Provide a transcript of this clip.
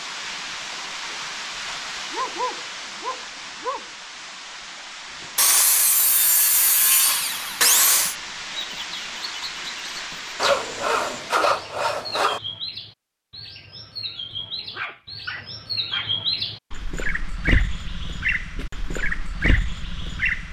(no speech)